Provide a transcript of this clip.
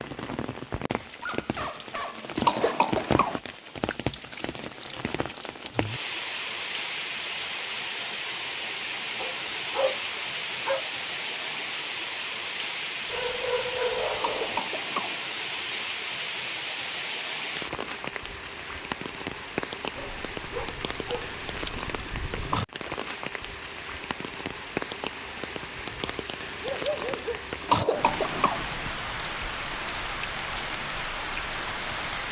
(no speech)